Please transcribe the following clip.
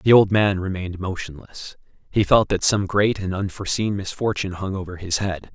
The old man remained motionless. He felt that some great and unforeseen misfortune hung over his head.